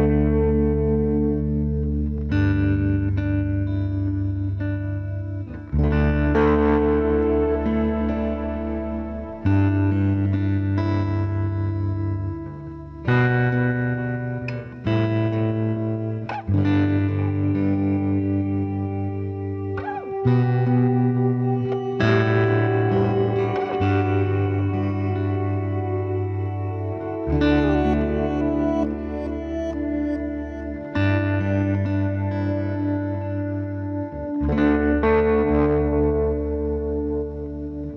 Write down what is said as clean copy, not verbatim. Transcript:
(no speech)